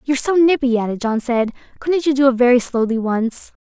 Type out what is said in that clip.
"You're so nippy at it," John said. "Couldn't you do it very slowly once?"